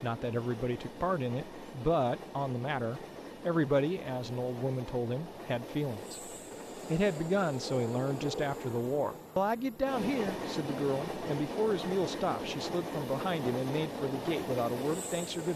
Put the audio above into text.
Not that everybody took part in it, but on the matter, everybody, as an old woman told him, had feelings. It had begun, so he learned just after the war. "Well, I get down here," said the girl, and before his mule stopped, she slid from behind him and made for the gate without a word of thanks or goodbye.